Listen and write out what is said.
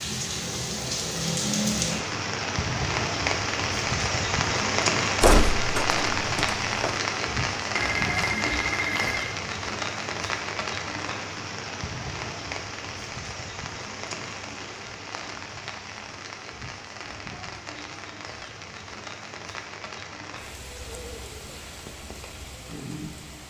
(no speech)